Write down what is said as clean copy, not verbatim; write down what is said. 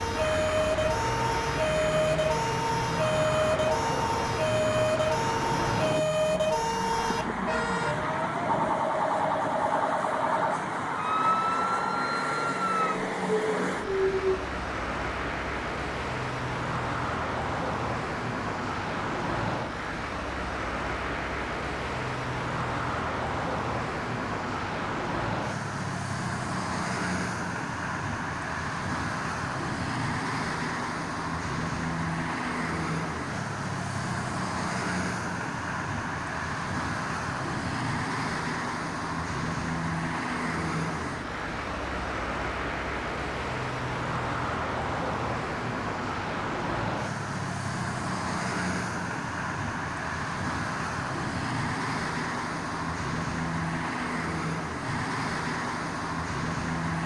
(no speech)